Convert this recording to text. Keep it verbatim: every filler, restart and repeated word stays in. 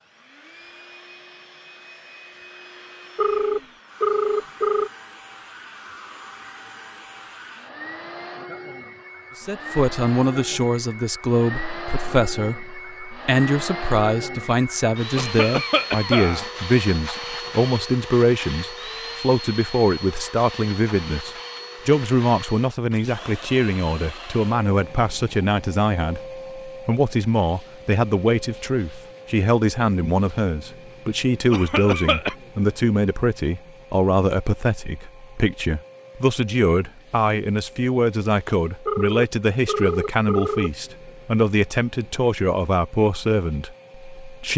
Set foot on one of the shores of this globe, Professor, and you're surprised to find savages there. Ideas, visions, almost inspirations, floated before it with startling vividness. Job's remarks were not of an exactly cheering order to a man who had passed such a night as I had. And what is more, they had the weight of truth. She held his hand in one of hers, but she too was dozing, and the two made a pretty, or rather a pathetic, picture. Thus adjured, I, in as few words as I could, related the history of the cannibal feast, and of the attempted torture of our poor servant.